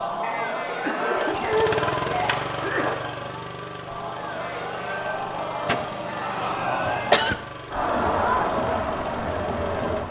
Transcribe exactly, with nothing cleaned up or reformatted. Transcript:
(no speech)